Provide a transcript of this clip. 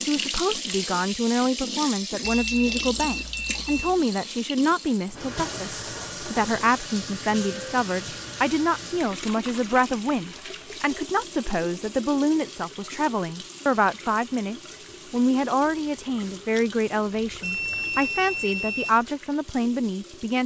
She was supposed to be gone to an early performance at one of the musical banks, and told me that she should not be missed till breakfast, but that her absence must then be discovered. I did not feel so much as a breath of wind, and could not suppose that the balloon itself was travelling. For about 5 minutes, when we had already attained a very great elevation, I fancied that the objects on the plain beneath began